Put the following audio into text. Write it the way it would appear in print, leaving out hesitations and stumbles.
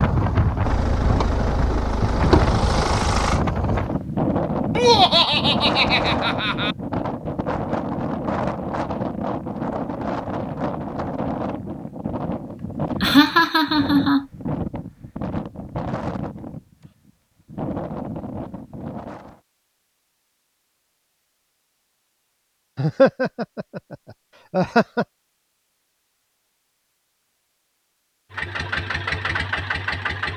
(no speech)